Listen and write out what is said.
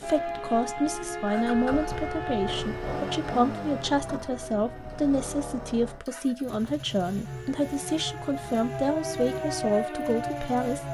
fact caused Mrs. Weiner a moment's perturbation, but she promptly adjusted herself to the necessity of proceeding on her journey, and her decision confirmed Darrow's vague resolve to go to Paris